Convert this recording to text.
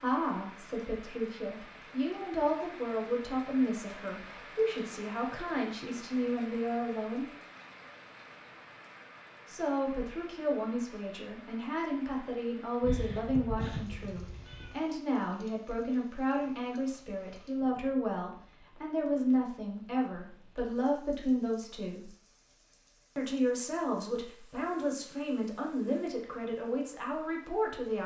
"Ah!" said Petruchio, "you and all the world would talk amiss of her; you should see how kind she is to me when we are alone." So Petruchio won his wager, and had in Catherine always a loving wife and true; and now he had broken her proud and angry spirit he loved her well, and there was nothing ever but love between those two. "Consider to yourselves what boundless fame and unlimited credit awaits our report to the